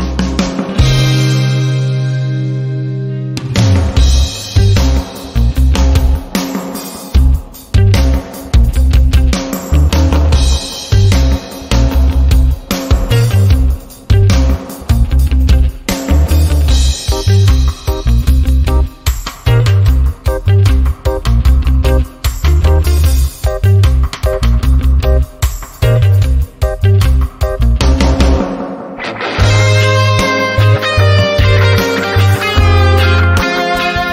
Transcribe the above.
(no speech)